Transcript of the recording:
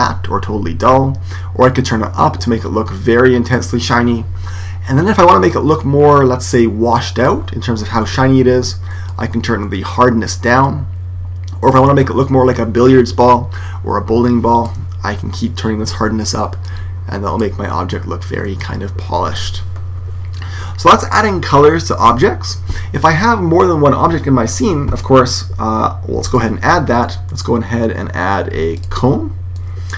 flat or totally dull, or I could turn it up to make it look very intensely shiny. And then if I want to make it look more, let's say, washed out in terms of how shiny it is, I can turn the hardness down. Or if I want to make it look more like a billiards ball or a bowling ball, I can keep turning this hardness up, and that'll make my object look very kind of polished. So that's adding colors to objects. If I have more than one object in my scene, of course, let's go ahead and add that. Let's go ahead and add a cone.